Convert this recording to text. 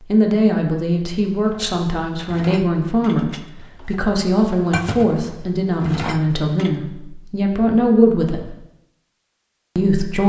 In the day, I believed, he worked sometimes for a neighboring farmer, because he often went forth and did not return until dinner, yet brought no wood with him. Youth joined